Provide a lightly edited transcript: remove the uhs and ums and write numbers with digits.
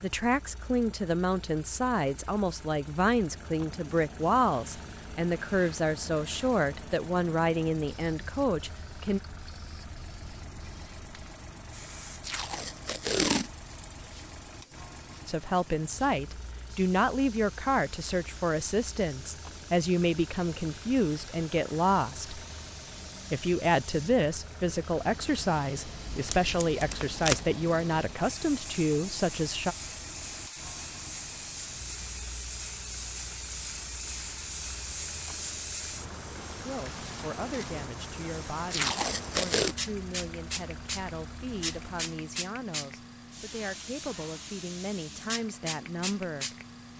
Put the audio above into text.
The tracks cling to the mountain sides almost like vines cling to brick walls, and the curves are so short that one riding in the end coach can of help in sight. Do not leave your car to search for assistance, as you may become confused and get lost. If you add to this physical exercise, especially exercise that you are not accustomed to, such as stroke or other damage to your body, more than 2 million head of cattle feed upon these llanos, but they are capable of feeding many times that number.